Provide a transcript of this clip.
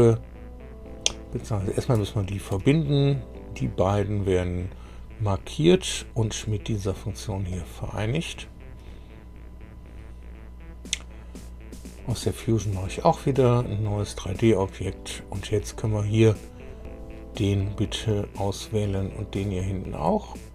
Erstmal müssen wir die verbinden. Die beiden werden markiert und mit dieser Funktion hier vereinigt. Aus der Fusion mache ich auch wieder ein neues 3D-Objekt und jetzt können wir hier den bitte auswählen und den hier hinten auch.